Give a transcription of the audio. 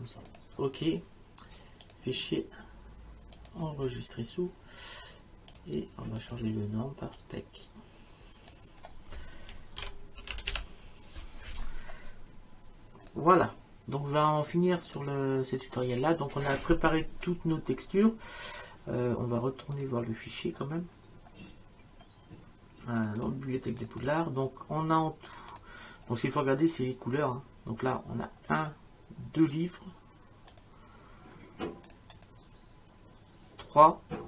comme ça. OK. Fichier enregistré sous. Et on va changer le nom par spec. Voilà. Donc je vais en finir sur ce tutoriel là. Donc on a préparé toutes nos textures. On va retourner voir le fichier quand même. Dans la bibliothèque de Poudlard. Donc on a en tout. Donc s'il faut regarder, c'est les couleurs. Hein. Donc là on a 2 livres, 3